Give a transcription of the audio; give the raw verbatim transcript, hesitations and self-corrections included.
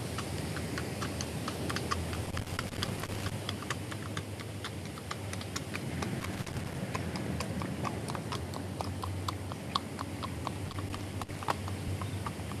(no speech)